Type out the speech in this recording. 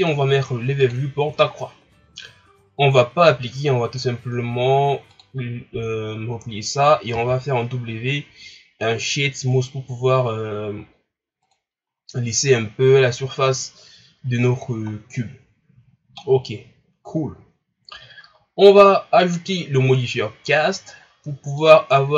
Et on va mettre les verrues porte-croix. On va pas appliquer, on va tout simplement replier ça et on va faire un W, un shade smooth pour pouvoir lisser un peu la surface de notre cube. Ok, cool. On va ajouter le modifier cast pour pouvoir avoir